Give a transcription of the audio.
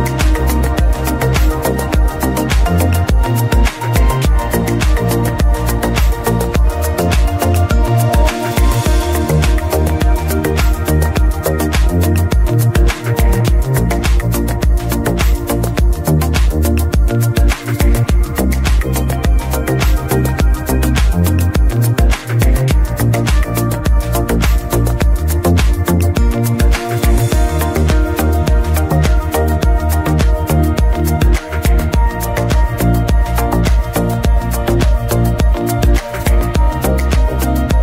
(no speech)